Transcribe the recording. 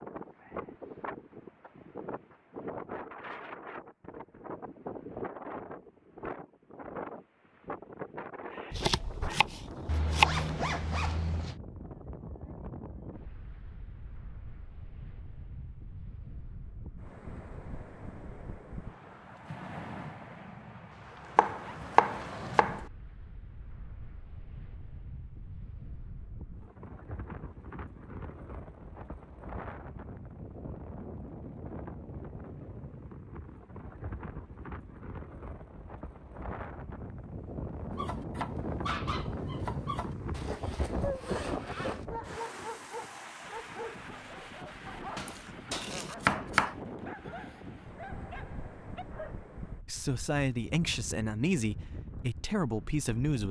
Society anxious and uneasy, a terrible piece of news was